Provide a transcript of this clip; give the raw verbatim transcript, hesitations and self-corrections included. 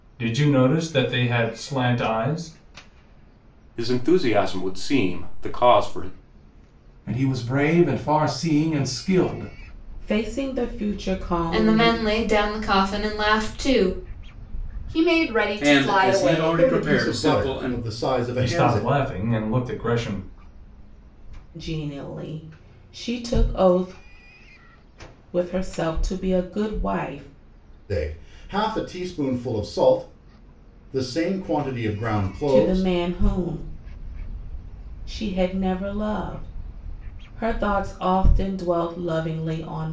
Did you notice that they had slant eyes? His enthusiasm would seem the cause for it. And he was brave and far-seeing and skilled. Facing the future calmly. And the men laid down the coffin and laughed too. He made ready to and fly away. And as he had already prepared, simple and the size of a He stopped laughing and looked at Gresham. Genially, she took oath with herself to be a good wife. Day. Half a teaspoonful of salt, the same quantity of ground cloves. To the man whom she had never loved. Her thoughts often dwelt lovingly on